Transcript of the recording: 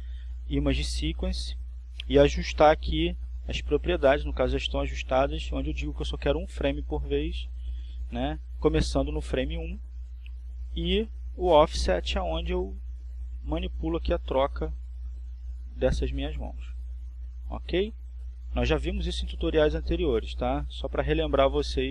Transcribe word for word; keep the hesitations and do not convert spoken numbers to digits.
Image Sequence e ajustar aqui as propriedades, no caso já estão ajustadas, onde eu digo que eu só quero um frame por vez, né? Começando no frame um, e o offset é onde eu manipulo aqui a troca dessas minhas mãos. Ok? Nós já vimos isso em tutoriais anteriores, tá? Só para relembrar vocês